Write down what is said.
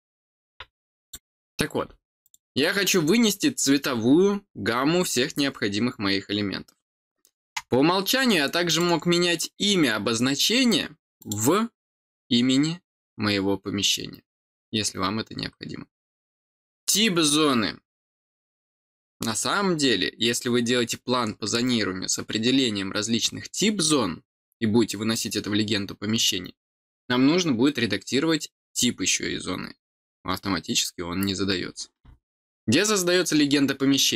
Так вот, я хочу вынести цветовую гамму всех необходимых моих элементов. По умолчанию я также мог менять имя обозначения в имени моего помещения, если вам это необходимо. Тип зоны. На самом деле, если вы делаете план по зонированию с определением различных тип зон и будете выносить это в легенду помещений, нам нужно будет редактировать тип еще и зоны. Автоматически он не задается. Где создается легенда помещения?